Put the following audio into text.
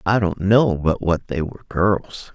I don't know but what they were girls.